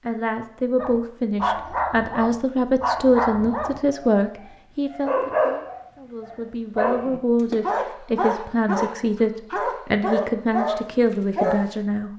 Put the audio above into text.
At last they were both finished, and as the rabbit stood and looked at his work, he felt that Bubbles would be well rewarded if his plan succeeded, and he could manage to kill the wicked badger now.